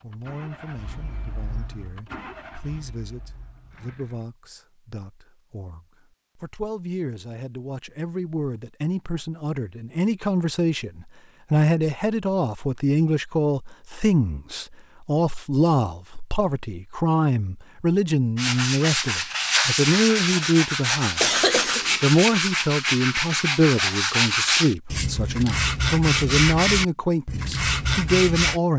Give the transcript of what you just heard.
For more information or to volunteer, please visit LibriVox.org. For 12 years, I had to watch every word that any person uttered in any conversation, and I had to head it off what the English call things, off love, poverty, crime, religion, and the rest of it. But the nearer he drew to the house, the more he felt the impossibility of going to sleep on such a night. So much as a nodding acquaintance, he gave an orange